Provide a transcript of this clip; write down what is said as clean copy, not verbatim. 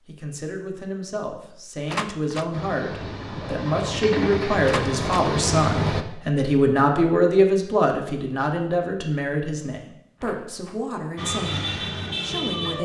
He considered within himself, saying to his own heart, that much should be required of his father's son, and that he would not be worthy of his blood if he did not endeavor to merit his name. Bursts of water and sand, showing where